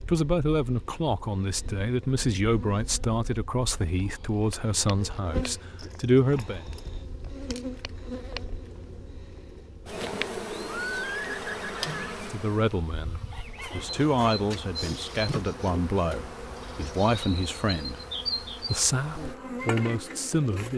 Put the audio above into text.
It was about 11 o'clock on this day that Mrs. Yeobright started across the heath towards her son's house to do her bed. To the Reddleman. His 2 idols had been scattered at one blow, his wife and his friend. The sound almost simmered